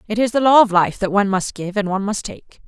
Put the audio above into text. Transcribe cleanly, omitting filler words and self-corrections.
It is the law of life that one must give and one must take.